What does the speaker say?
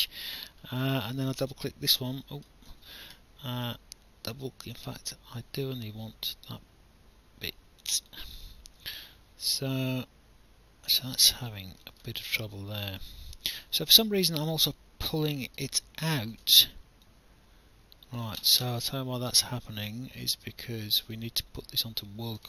and then I double click this one. In fact I do only want that bit, so that's having a bit of trouble there. So for some reason I'm also pulling it out. Right, so I'll tell you why that's happening is because we need to put this onto world